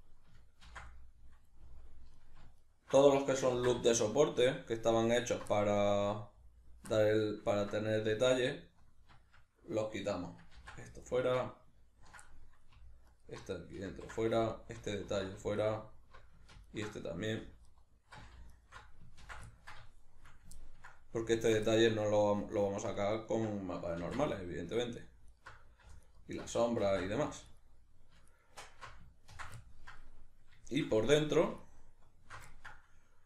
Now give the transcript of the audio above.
Todos los que son loops de soporte, que estaban hechos para tener detalle, los quitamos. Esto fuera, este de aquí dentro fuera, este detalle fuera y este también. Porque este detalle no lo vamos a sacar con mapas normales, evidentemente. Y la sombra y demás. Y por dentro